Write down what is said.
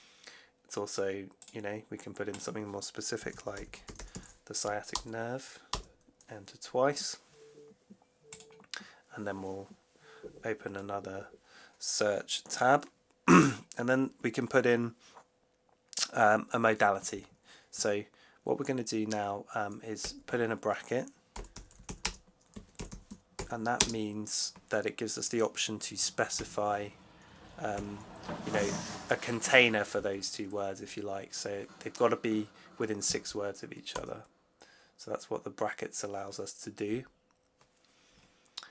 It's also, you know, we can put in something more specific like the sciatic nerve, enter twice, and then we'll open another search tab, and then we can put in a modality. So what we're going to do now is put in a bracket, and that means that it gives us the option to specify you know, a container for those two words, if you like. So they've got to be within 6 words of each other. So that's what the brackets allows us to do.